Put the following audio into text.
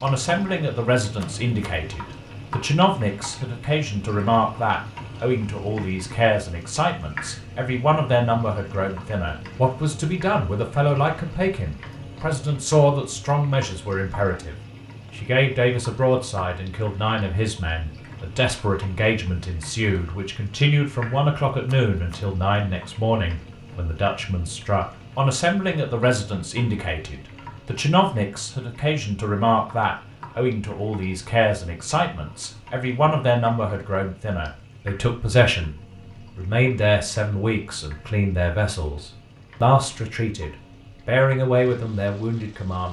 On assembling at the residence indicated, the chinovniks had occasion to remark that, owing to all these cares and excitements, every one of their number had grown thinner. What was to be done with a fellow like Kopeikin? The President saw that strong measures were imperative. She gave Davis a broadside and killed 9 of his men. A desperate engagement ensued, which continued from 1 o'clock at noon until 9 next morning, when the Dutchman struck. On assembling at the residence indicated, the chinovniks had occasion to remark that, owing to all these cares and excitements, every one of their number had grown thinner. They took possession, remained there 7 weeks, and cleaned their vessels. Last retreated, bearing away with them their wounded commander.